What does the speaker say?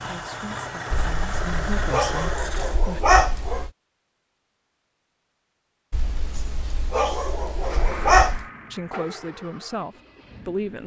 Experience that sounds 100%. Closely to himself, believe in